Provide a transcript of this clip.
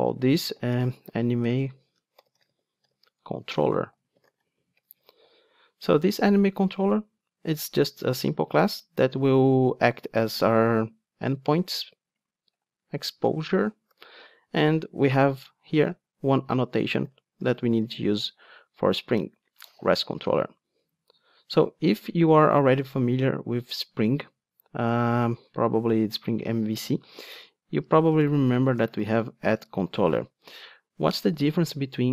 call this anime controller. So this anime controller, it's just a simple class that will act as our endpoints exposure, and we have here one annotation that we need to use for Spring REST controller. So if you are already familiar with Spring, probably it's Spring MVC, you probably remember that we have add controller. What's the difference between